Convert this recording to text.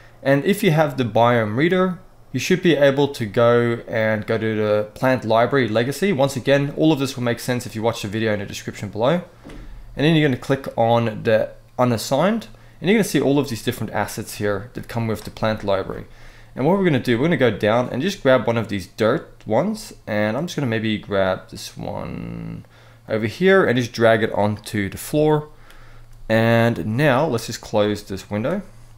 And if you have the Biome Reader, you should be able to go to the Plant Library Legacy. Once again, all of this will make sense if you watch the video in the description below. And then you're going to click on the Unassigned, and you're going to see all of these different assets here that come with the plant library. And what we're going to do, we're going to go down and just grab one of these dirt ones, and I'm just going to maybe grab this one over here and just drag it onto the floor. And now let's just close this window.